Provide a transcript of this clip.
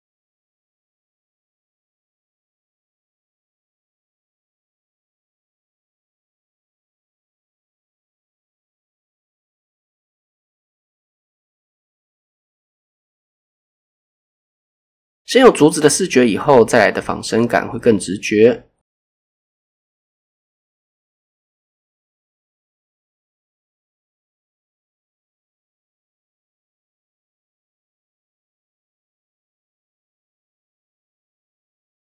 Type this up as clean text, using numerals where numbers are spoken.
先有竹子的视觉以后，再来的仿生感会更直觉。